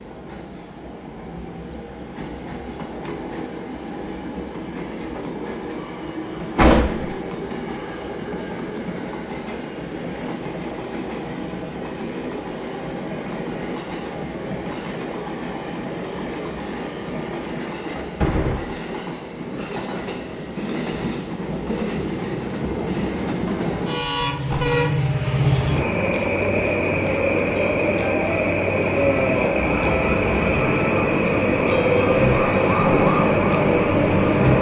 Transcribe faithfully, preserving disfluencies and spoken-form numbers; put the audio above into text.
(no speech)